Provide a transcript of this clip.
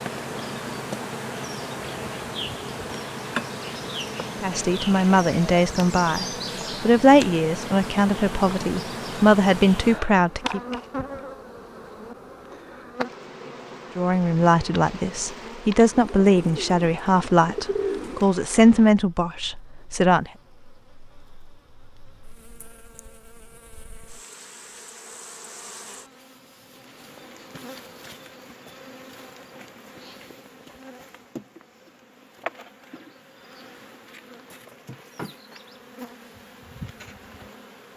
Capacity to my mother in days gone by, but of late years, on account of her poverty, mother had been too proud to keep drawing room lighted like this. He does not believe in shadowy half-light, calls it sentimental bosh, said Aunt.